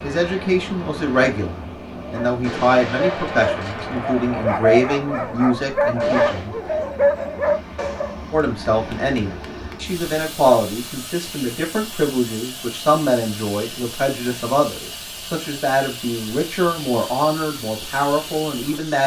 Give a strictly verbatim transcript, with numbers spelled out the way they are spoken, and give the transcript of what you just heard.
His education was irregular, and though he tried many professions, including engraving, music, and teaching, he poured himself in any of them. The issues of inequality consist in the different privileges which some men enjoy to the prejudice of others, such as that of being richer, more honored, more powerful, and even that